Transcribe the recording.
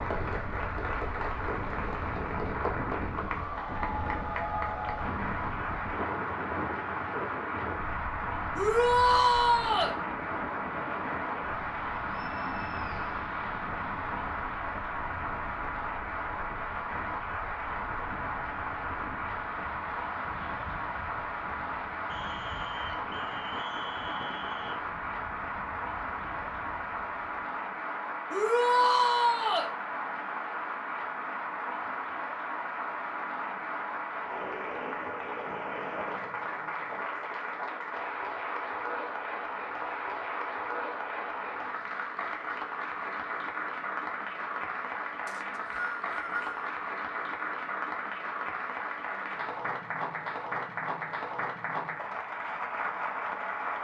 (no speech)